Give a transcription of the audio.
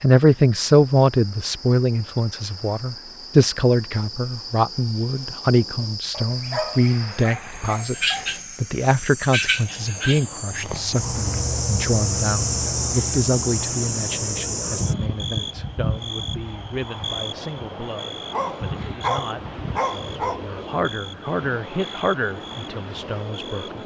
and everything so vaunted the spoiling influences of water. Discolored copper, rotten wood, honeycombed stone, green dank deposits, but the after consequences of being crushed, sucked up, and drawn down looked as ugly to the imagination as the main event. Stone would be riven by a single blow, but if it was not, blows would go harder, hit harder, until the stone was broken.